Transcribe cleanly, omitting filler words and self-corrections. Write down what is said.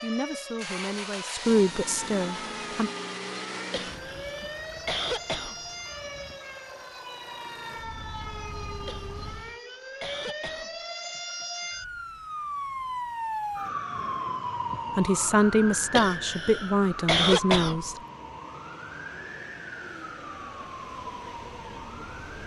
You never saw him anyway screwed, but still. And his sandy moustache a bit wide under his nose.